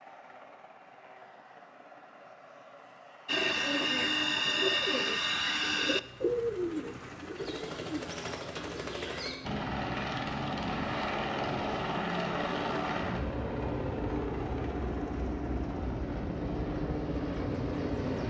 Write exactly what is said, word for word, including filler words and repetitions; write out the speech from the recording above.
(no speech)